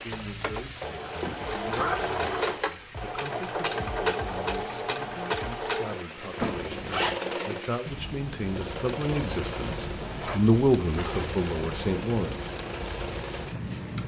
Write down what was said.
That which maintained a struggling existence in the wilderness of the lower St. Lawrence.